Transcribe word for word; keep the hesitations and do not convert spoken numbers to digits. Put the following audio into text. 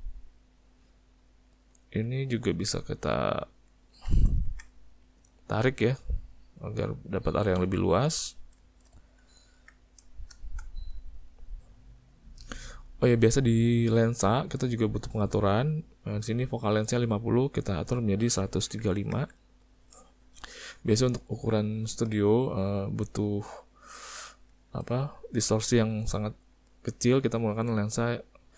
Ini juga bisa kita tarik ya, agar dapat area yang lebih luas. Oh ya, biasa di lensa kita juga butuh pengaturan. Nah, di sini focal length-nya lima puluh, kita atur menjadi seratus tiga puluh lima. Biasa untuk ukuran studio uh, butuh apa distorsi yang sangat kecil, kita menggunakan lensa